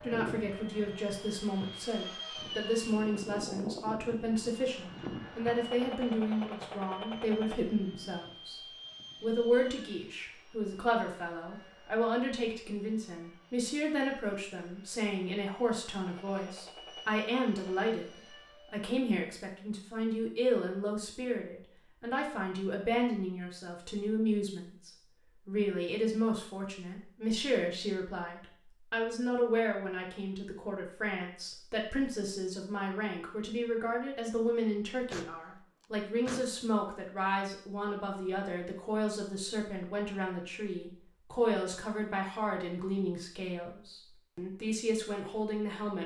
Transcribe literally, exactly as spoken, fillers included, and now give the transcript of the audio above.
Do not forget what you have just this moment said, that this morning's lessons ought to have been sufficient, and that if they had been doing what was wrong, they would have hidden themselves. With a word to Guiche, who is a clever fellow, I will undertake to convince him. Monsieur then approached them, saying in a hoarse tone of voice, I am delighted. I came here expecting to find you ill and low-spirited, and I find you abandoning yourself to new amusements. Really, it is most fortunate. Monsieur, she replied, I was not aware when I came to the court of France that princesses of my rank were to be regarded as the women in Turkey are. Like rings of smoke that rise one above the other, the coils of the serpent went around the tree, coils covered by hard and gleaming scales. Theseus went holding the helmet